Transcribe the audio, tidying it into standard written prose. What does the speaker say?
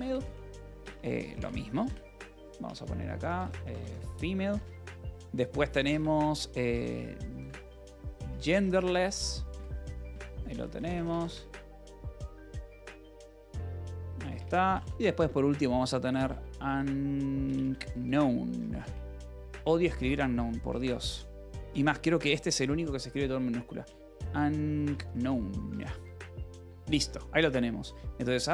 lo mismo. Vamos a poner acá female. Después tenemos genderless. Ahí lo tenemos. Ahí está. Y después por último vamos a tener unknown. Odio escribir unknown, por Dios. Y más, creo que este es el único que se escribe todo en minúscula. Unknown. Listo, ahí lo tenemos. Entonces